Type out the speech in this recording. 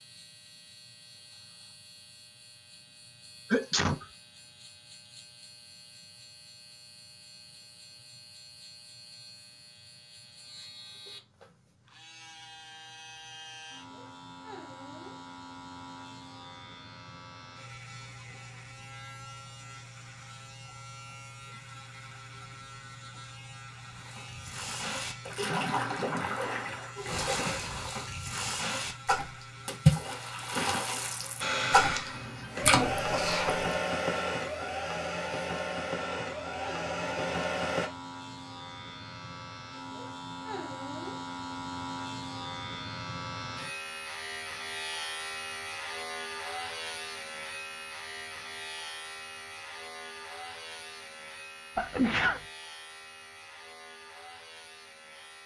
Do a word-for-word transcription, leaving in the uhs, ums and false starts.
Yeah.